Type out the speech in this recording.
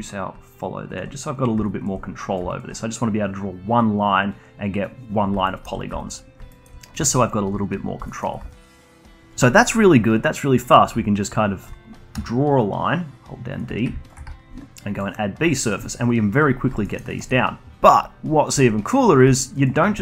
Use our follow there, just so I've got a little bit more control over this. I just want to be able to draw one line and get one line of polygons, just so I've got a little bit more control. So that's really good, that's really fast. We can just kind of draw a line, hold down D, and go and add B surface, and we can very quickly get these down. But what's even cooler is you don't just